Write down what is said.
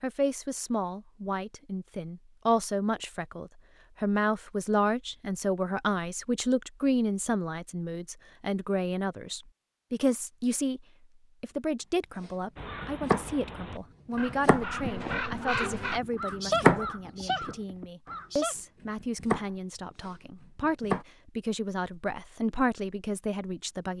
Her face was small, white and thin, also much freckled. Her mouth was large, and so were her eyes, which looked green in some lights and moods, and grey in others. Because, you see, if the bridge did crumple up, I'd want to see it crumple. When we got on the train, I felt as if everybody must be looking at me and pitying me. This, Matthew's companion stopped talking, partly because she was out of breath, and partly because they had reached the buggy.